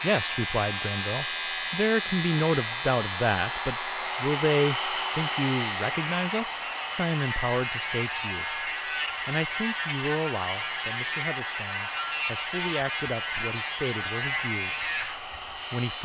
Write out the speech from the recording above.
Yes, replied Granville. There can be no doubt of that, but will they think you recognize us? I am empowered to state to you, and I think you will allow that Mr. Heatherstone has fully acted up to what he stated were his views when he